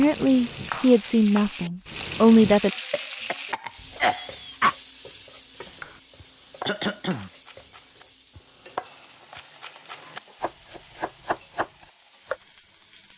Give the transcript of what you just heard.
Apparently, he had seen nothing, only that the...